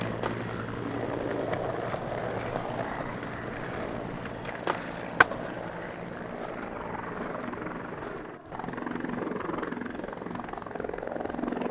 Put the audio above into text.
(no speech)